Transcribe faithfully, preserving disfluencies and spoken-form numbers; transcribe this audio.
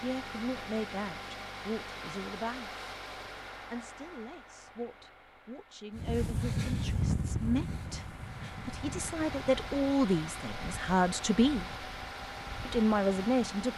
Pierre could not make out what it was all about, and still less what watching over his interests meant. But he decided that all these things had to be. Put in my resignation to